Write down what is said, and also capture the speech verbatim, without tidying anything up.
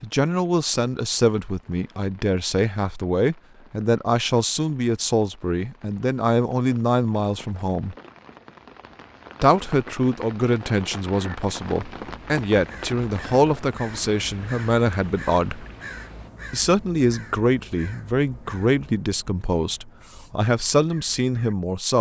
The general will send a servant with me, I dare say, half the way, and then I shall soon be at Salisbury, and then I am only nine miles from home." Doubt her truth or good intentions was impossible, and yet, during the whole of their conversation, her manner had been odd. "He certainly is greatly, very greatly discomposed. I have seldom seen him more so.